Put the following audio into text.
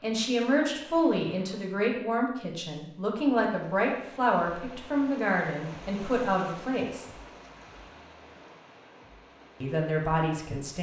and she emerged fully into the great warm kitchen, looking like a bright flower picked from the garden and put out of place than their bodies can stand.